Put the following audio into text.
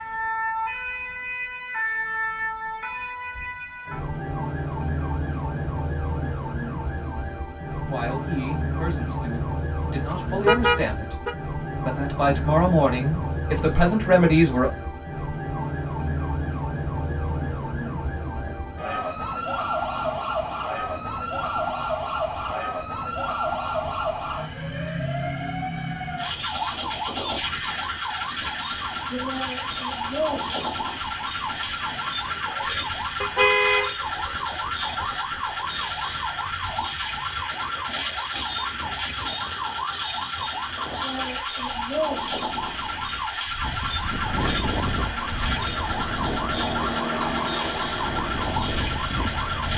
while he, Herzenstube, did not fully understand it, but that by tomorrow morning, if the present remedies were